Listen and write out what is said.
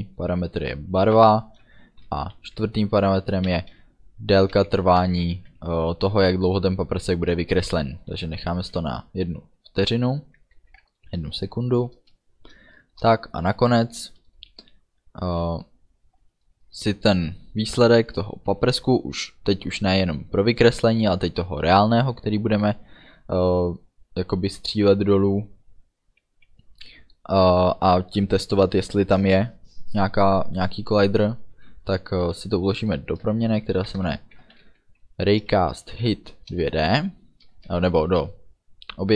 parametr je barva a čtvrtým parametrem je délka trvání toho, jak dlouho ten paprsek bude vykreslen. Takže necháme to na 1 vteřinu, 1 sekundu. Tak a nakonec si ten výsledek toho paprsku, teď už nejenom pro vykreslení, ale teď toho reálného, který budeme jakoby střílet dolů a tím testovat, jestli tam je nějaký collider, tak si to uložíme do proměnné, která se jmenuje Raycast Hit 2D, nebo do